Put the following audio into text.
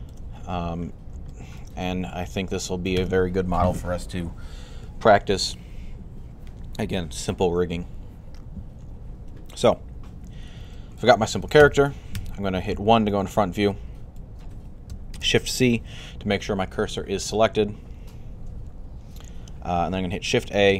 And I think this will be a very good model for us to practice, again, simple rigging. So, I've got my simple character. I'm going to hit 1 to go in front view. Shift-C to make sure my cursor is selected. And then I'm going to hit Shift-A